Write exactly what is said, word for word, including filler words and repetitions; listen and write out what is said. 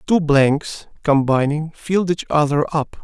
Two blanks combining filled each other up.